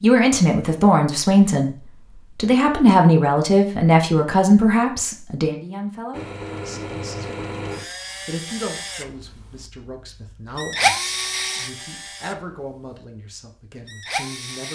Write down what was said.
You are intimate with the Thorns of Swainson. Do they happen to have any relative, a nephew or cousin perhaps? A dandy young fellow? But if you don't close with Mr. Rokesmith now, if you ever go on muddling yourself again with things never